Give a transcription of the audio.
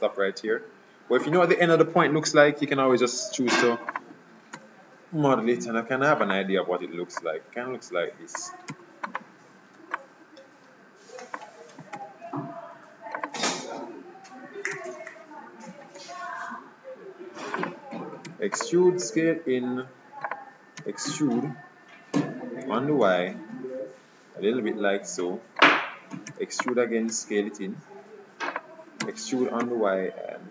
stuff right here. But if you know what the end of the point looks like, you can always just choose to model it, and I can have an idea of what it looks like. It kind of looks like this. Extrude, scale in, extrude on the Y, a little bit like so. Extrude again, scale it in, extrude on the Y, and